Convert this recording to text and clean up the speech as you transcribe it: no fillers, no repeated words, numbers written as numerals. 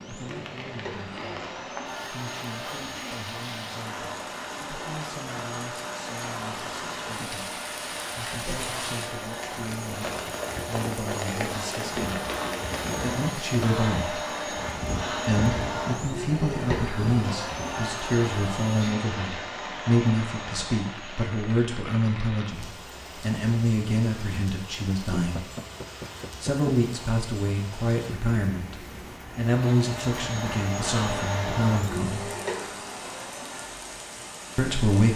And, looking a few by the outward rooms, whose tears were falling over her, made an effort to speak, but her words were unintelligible, and Emily again apprehended she was dying. Several weeks passed away in quiet retirement, and Emily's affliction began to soften and melancholy. Spirits were